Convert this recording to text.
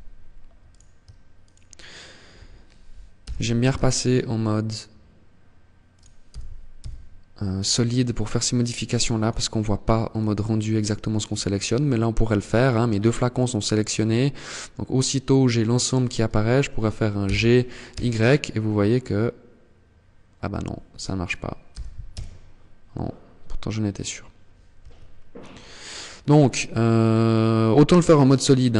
J'aime bien repasser en mode solide pour faire ces modifications là parce qu'on voit pas en mode rendu exactement ce qu'on sélectionne, mais là on pourrait le faire, hein. Mes deux flacons sont sélectionnés, donc aussitôt j'ai l'ensemble qui apparaît, je pourrais faire un G, Y, et vous voyez que ah bah non, ça marche pas. Non, pourtant j'en étais sûr. Donc autant le faire en mode solide, hein.